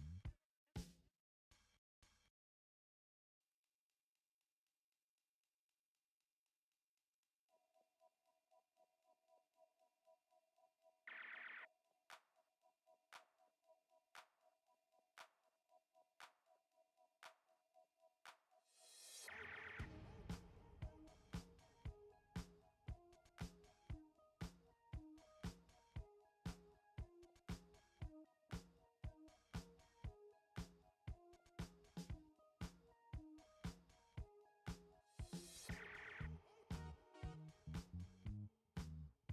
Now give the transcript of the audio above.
(no speech)